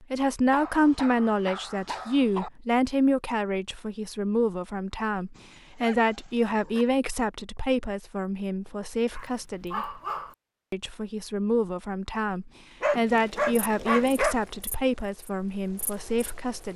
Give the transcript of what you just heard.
It has now come to my knowledge that you lent him your carriage for his removal from town, and that you have even accepted papers from him for safe custody. For his removal from town, and that you have even accepted papers from him for safe custody.